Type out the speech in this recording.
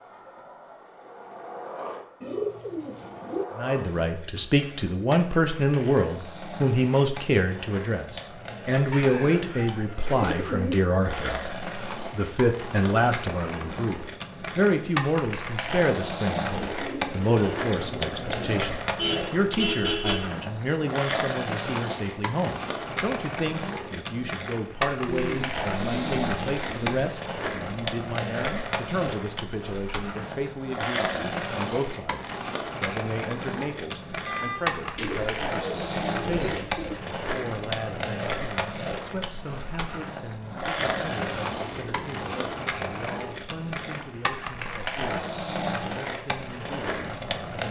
Denied the right to speak to the one person in the world whom he most cared to address. And we await a reply from dear Arthur, the fifth and last of our little group. Very few mortals can spare the spring hope, the motive force of expectation. Your teacher, I imagine, merely wants someone to see her safely home. Don't you think, if you should go part of the way, I might take the place of the rest, while you did my errand? The terms of this capitulation were faithfully agreed to on both sides. When they entered Naples, and Frederick regarded us. Poor lad, swept some pamphlets and considered things, and we all plunged into the ocean of fear. The best thing we do